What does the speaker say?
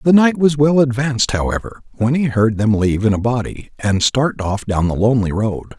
The night was well advanced, however, when he heard them leave in a body and start off down the lonely road.